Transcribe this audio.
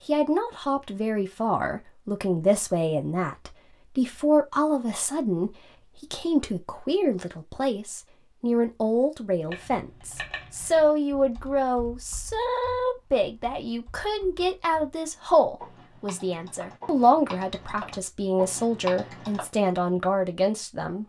He had not hopped very far, looking this way and that, before all of a sudden he came to a queer little place near an old rail fence. So you would grow so big that you couldn't get out of this hole, was the answer. No longer had to practice being a soldier and stand on guard against them.